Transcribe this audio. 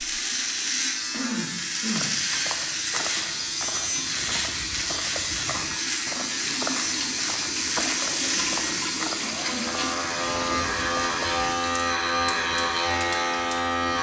(no speech)